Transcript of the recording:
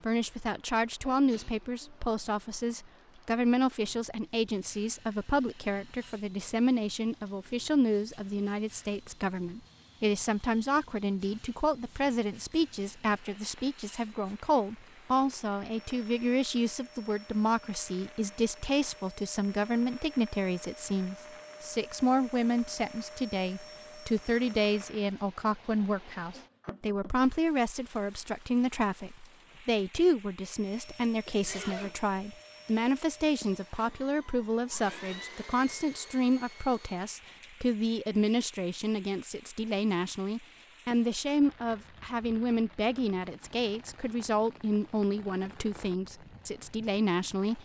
furnished without charge to all newspapers, post offices, government officials, and agencies of a public character for the dissemination of official news of the United States government. It is sometimes awkward indeed to quote the President's speeches after the speeches have grown cold. Also, a too vigorous use of the word democracy is distasteful to some government dignitaries, it seems. 6 more women sentenced today to 30 days in Occoquan workhouse. They were promptly arrested for obstructing the traffic. They, too, were dismissed and their cases never tried. The manifestations of popular approval of suffrage, the constant stream of protests to the administration against its delay nationally, and the shame of having women begging at its gates could result in only one of 2 things: its delay nationally,